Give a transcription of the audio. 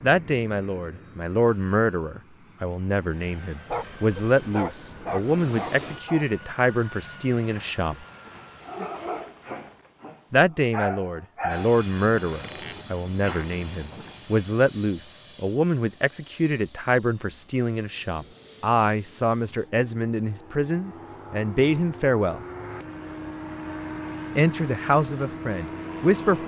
That day my lord murderer, I will never name him, was let loose. A woman was executed at Tyburn for stealing in a shop. That day my lord murderer, I will never name him, was let loose. A woman was executed at Tyburn for stealing in a shop. I saw Mr. Esmond in his prison and bade him farewell. Enter the house of a friend, whisper